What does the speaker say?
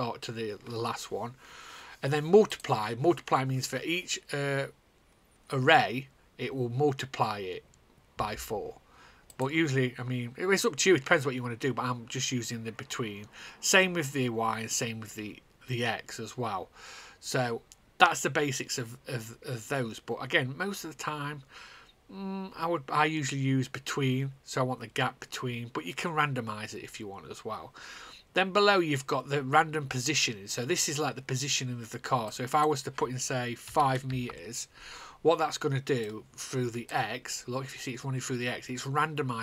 or to the last one, and then multiply. Multiply means for each array it will multiply it by 4. But usually, I mean, it's up to you. It depends what you want to do. But I'm just using the between. Same with the y and same with the x as well. So that's the basics of those. But again, most of the time, I usually use between. So I want the gap between. But you can randomize it if you want as well. Then below you've got the random positioning. So this is like the positioning of the car. So if I was to put in, say, 5 meters. What that's going to do through the X, look, if you see it's running through the X, it's randomized